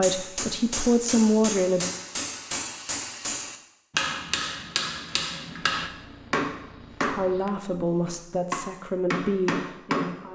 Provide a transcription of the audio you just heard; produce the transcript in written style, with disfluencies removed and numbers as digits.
but he poured some water in a How laughable must that sacrament be